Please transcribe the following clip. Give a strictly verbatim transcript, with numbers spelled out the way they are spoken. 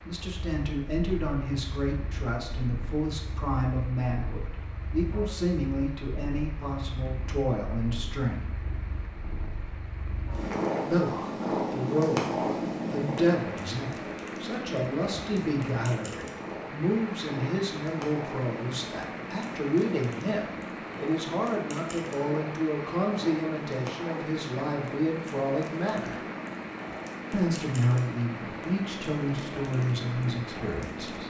Mister Stanton entered on his great trust in the fullest prime of manhood, equal seemingly to any possible toil and strain. Belloc, the Rogue, the Devil's Enemy, such a lusty beguiler moves in his nimble prose that, after reading him, it is hard not to fall into a clumsy imitation of his lively and frolic manner. Master Merry Eagle each telling stories of his experiences.